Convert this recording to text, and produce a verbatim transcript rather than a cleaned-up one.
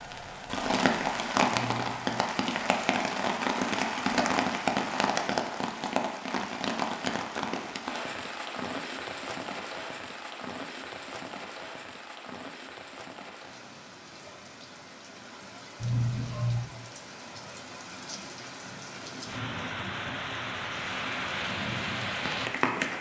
(no speech)